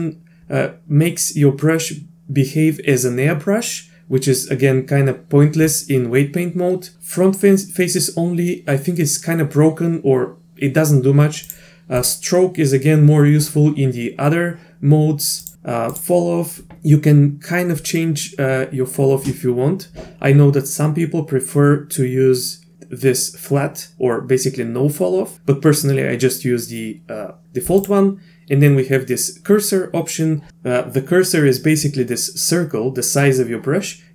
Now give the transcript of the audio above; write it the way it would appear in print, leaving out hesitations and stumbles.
makes your brush behave as an airbrush, which is again kind of pointless in weight paint mode. Front faces only, I think it's kind of broken, or it doesn't do much. Stroke is again more useful in the other modes. Fall off, you can kind of change your fall off if you want. I know that some people prefer to use this flat or basically no fall off, but personally I just use the default one. And then we have this cursor option. The cursor is basically this circle the size of your brush.